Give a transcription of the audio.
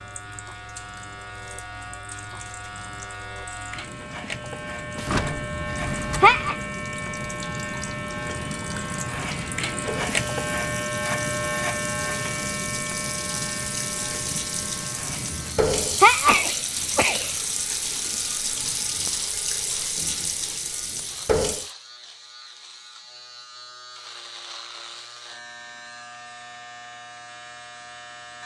(no speech)